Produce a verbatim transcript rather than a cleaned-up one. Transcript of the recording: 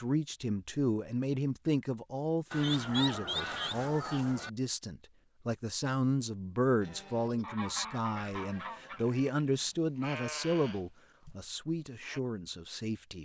reached him, too, and made him think of all things musical, all things distant, like the sounds of birds falling from the sky, and, though he understood not a syllable, a sweet assurance of safety